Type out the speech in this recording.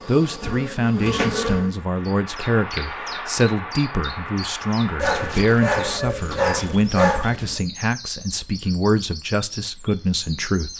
Those three foundation stones of our Lord's character settled deeper and grew stronger to bear and to suffer as he went on practicing acts and speaking words of justice, goodness, and truth.